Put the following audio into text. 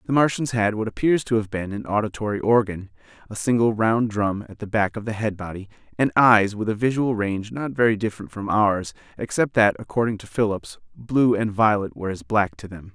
The Martians had what appears to have been an auditory organ, a single round drum at the back of the head body, and eyes with a visual range not very different from ours, except that, according to Phillips, blue and violet were as black to them.